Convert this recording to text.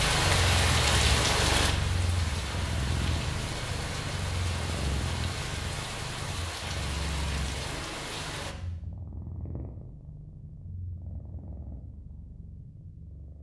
(no speech)